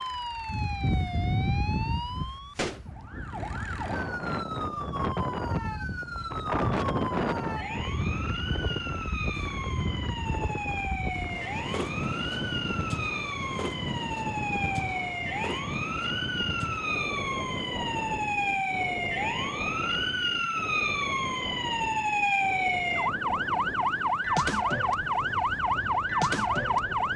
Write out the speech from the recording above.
(no speech)